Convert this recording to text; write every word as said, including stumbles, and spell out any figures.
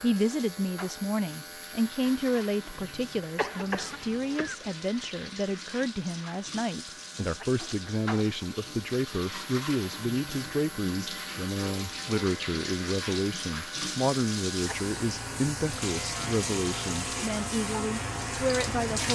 He visited me this morning and came to relate the particulars of a mysterious adventure that occurred to him last night. And our first examination of the Draper reveals beneath his draperies, general literature is revelation. Modern literature is indecorous revelation. Man eagerly, swear it by the